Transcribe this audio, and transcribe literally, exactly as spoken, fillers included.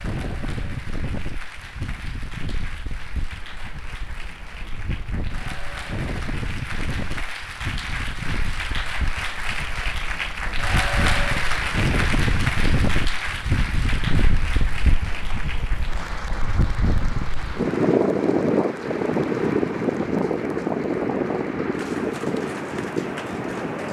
(no speech)